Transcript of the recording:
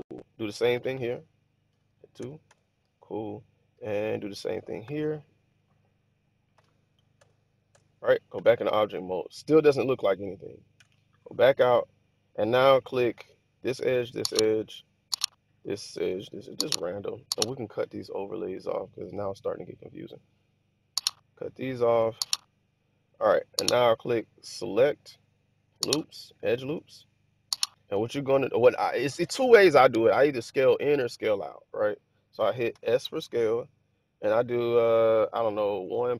Do the same thing here. 2. Cool. And do the same thing here. All right, go back into object mode. Still doesn't look like anything. Go back out, and now click this edge, this edge, this edge. This is just random. And we can cut these overlays off because now it's starting to get confusing. Cut these off. All right, and now I'll click select loops, edge loops. And what you're going to, it's 2 ways I do it. I either scale in or scale out, right? So I hit S for scale, and I do, I don't know, 1.5